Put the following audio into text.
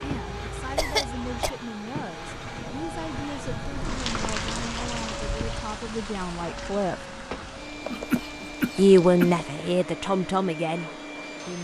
And, excited as the midshipman was, these ideas occurred to him while running along at the very top of the downlight cliff. You will never hear the tom-tom again.